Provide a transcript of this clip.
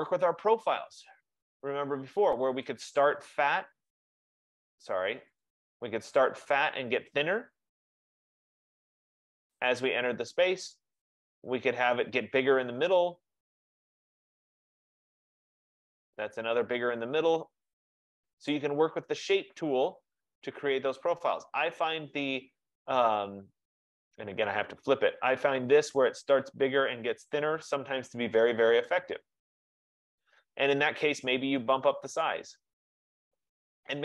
work with our profiles. Remember before where we could start fat, we could start fat and get thinner as we entered the space. We could have it get bigger in the middle. That's another bigger in the middle. So you can work with the shape tool to create those profiles. I find the, and again, I have to flip it. I find this where it starts bigger and gets thinner sometimes to be very, very effective. And in that case, maybe you bump up the size.